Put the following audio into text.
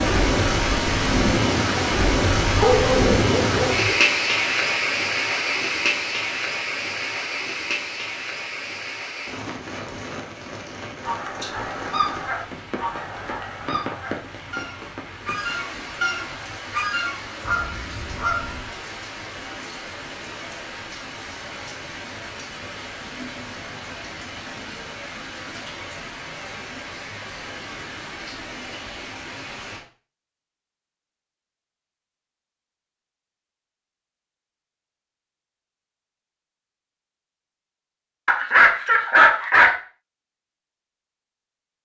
(no speech)